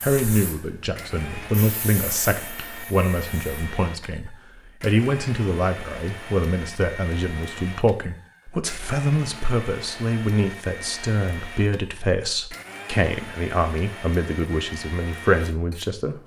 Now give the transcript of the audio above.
Harry knew that Jackson would not linger a second when a messenger of importance came, and he went into the library where the minister and the general stood talking. What fathomless purpose lay beneath that stern, bearded face? Came the army amid the good wishes of many friends in Winchester.